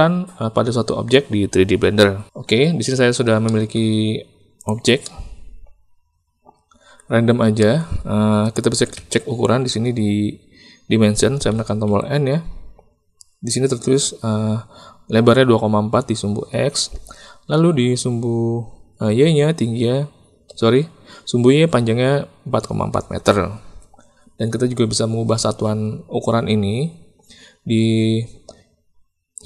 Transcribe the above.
pada suatu objek di 3D Blender. Oke, di sini saya sudah memiliki objek random aja. Kita bisa cek ukuran di sini di dimension. Saya menekan tombol N ya. Di sini tertulis lebarnya 2,4 di sumbu X, lalu di sumbu Y-nya sumbu Y panjangnya 4,4 meter. Dan kita juga bisa mengubah satuan ukuran ini di